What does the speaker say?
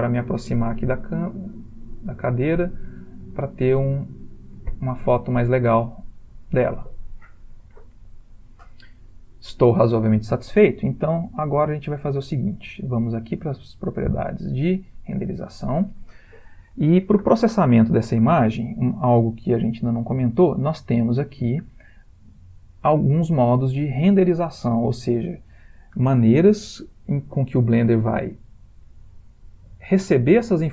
Para me aproximar aqui da cadeira, para ter uma foto mais legal dela. Estou razoavelmente satisfeito, então agora a gente vai fazer o seguinte, vamos aqui para as propriedades de renderização, e para o processamento dessa imagem, algo que a gente ainda não comentou, nós temos aqui alguns modos de renderização, ou seja, maneiras com que o Blender vai receber